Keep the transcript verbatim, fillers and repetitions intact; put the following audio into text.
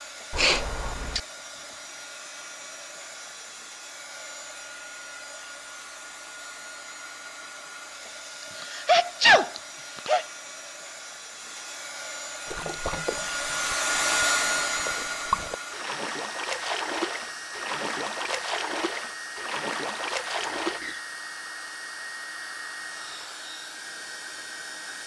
(no speech)